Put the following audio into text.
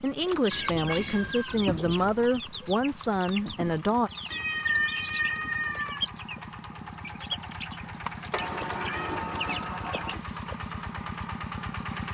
An English family consisting of the mother, one son, and a daughter.